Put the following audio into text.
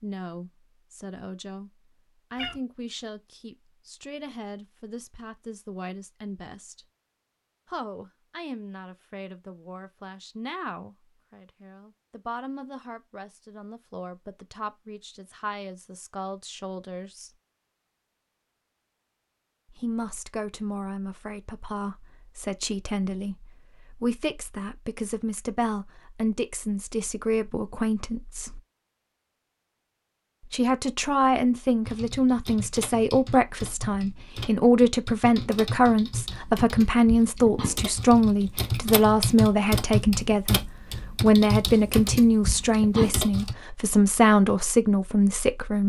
No, said Ojo. I think we shall keep straight ahead, for this path is the widest and best. Ho! I am not afraid of the war flash now, cried Harold. The bottom of the harp rested on the floor, but the top reached as high as the Skald's shoulders. He must go tomorrow, I'm afraid, Papa, said she tenderly. We fixed that because of Mr. Bell and Dixon's disagreeable acquaintance. She had to try and think of little nothings to say all breakfast time in order to prevent the recurrence of her companion's thoughts too strongly to the last meal they had taken together, when there had been a continual strained listening for some sound or signal from the sick room.